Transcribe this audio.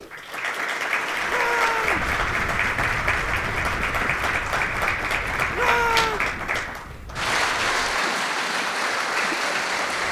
(no speech)